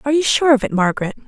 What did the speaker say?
Are you sure of it, Margaret?